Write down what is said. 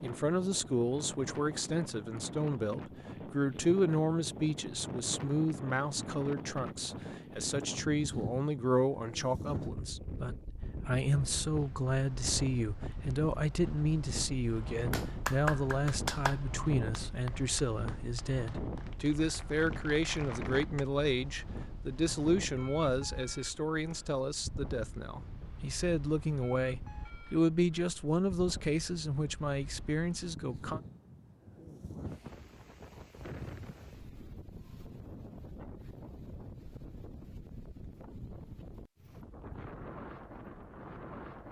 In front of the schools, which were extensive and stone-built, grew 2 enormous beeches with smooth mouse-colored trunks, as such trees will only grow on chalk uplands. But I am so glad to see you, and oh, I didn't mean to see you again, now the last tie between us, Aunt Drusilla, is dead. To this fair creation of the great Middle Age, the dissolution was, as historians tell us, the death knell. He said, looking away, "It would be just one of those cases in which my experiences go